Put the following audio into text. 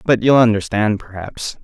but you'll understand perhaps.